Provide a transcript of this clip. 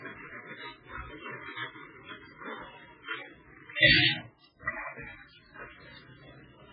(no speech)